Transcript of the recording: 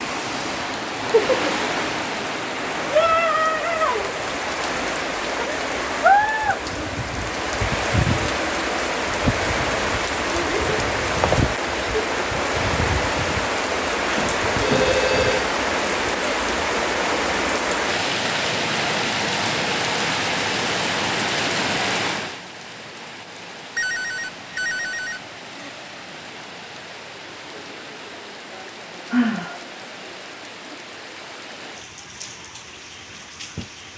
(no speech)